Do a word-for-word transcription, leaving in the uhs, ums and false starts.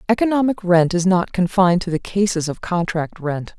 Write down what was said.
Economic rent is not confined to the cases of contract rent.